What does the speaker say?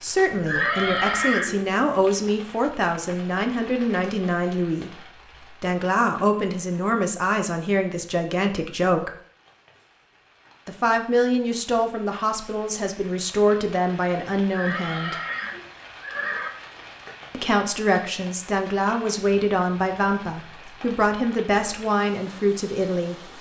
Certainly, and your Excellency now owes me 4,999 louis. Danglars opened his enormous eyes on hearing this gigantic joke. The 5 million you stole from the hospitals has been restored to them by an unknown hand. At the Count's directions, Danglars was waited on by Vampa, who brought him the best wine and fruits of Italy,